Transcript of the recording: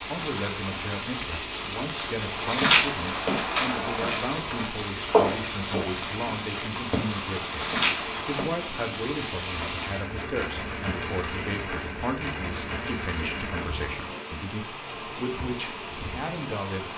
only led the material interests once again of climate movement and that they are bound to impose conditions in which long they can continue to exist. His wife had waited for him at the head of the stairs, and before he gave her the parting kiss, he finished the conversation, with which he had indulged